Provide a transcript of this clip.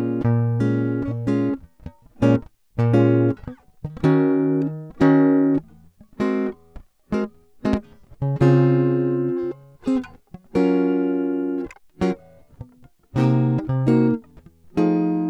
(no speech)